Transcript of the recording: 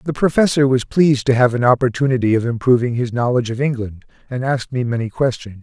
The professor was pleased to have an opportunity of improving his knowledge of England and asked me many questions.